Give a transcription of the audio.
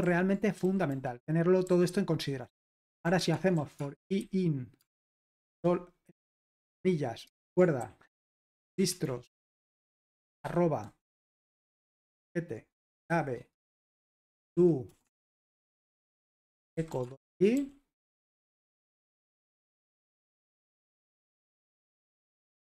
realmente fundamental, tenerlo todo esto en consideración. Ahora si hacemos for i in sol millas cuerda distros arroba ave tu eco y